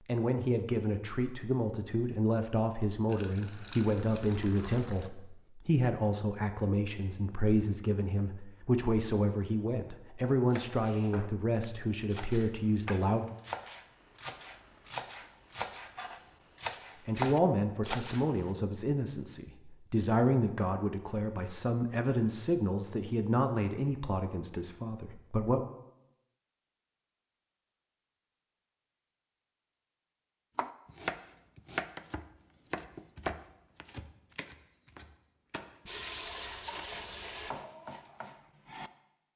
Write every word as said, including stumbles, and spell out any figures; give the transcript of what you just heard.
And when he had given a treat to the multitude and left off his motoring, he went up into the temple. He had also acclamations and praises given him, which way soever he went, everyone striving with the rest who should appear to use the loud. And to all men for testimonials of his innocency, desiring that God would declare by some evident signals that he had not laid any plot against his father. But what